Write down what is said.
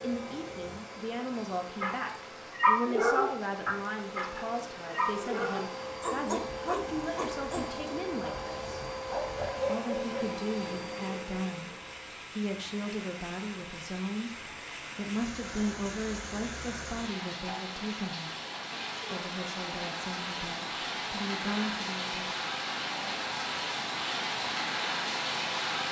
In the evening the animals all came back, and when they saw the rabbit lying with his paws tied, they said to him, "Rabbit, how did you let yourself be taken in like this?" All that he could do he had done. He had shielded her body with his own. It must have been over his lifeless body that they had taken her. Over her shoulder had sent her back, but he had gone to the other.